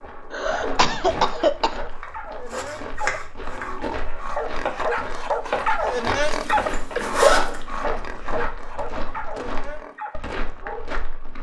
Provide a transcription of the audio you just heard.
(no speech)